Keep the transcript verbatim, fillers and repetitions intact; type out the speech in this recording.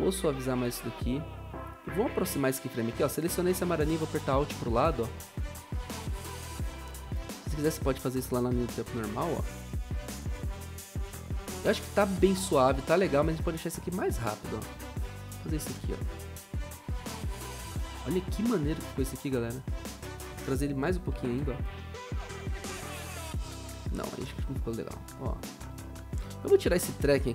Vou suavizar mais isso daqui. E vou aproximar esse keyframe aqui, ó. Selecionei esse amarelinho, vou apertar Alt pro lado, ó. Se quiser, você pode fazer isso lá na linha do tempo normal, ó. Eu acho que tá bem suave, tá legal, mas a gente pode deixar isso aqui mais rápido, ó. Vou fazer isso aqui, ó. Olha que maneiro que ficou esse aqui, galera. Vou trazer ele mais um pouquinho ainda, ó. Não, acho que não ficou legal, ó. Eu vou tirar esse tracking